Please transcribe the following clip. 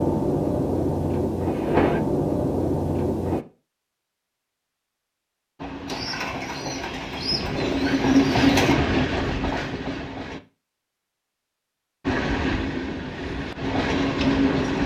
(no speech)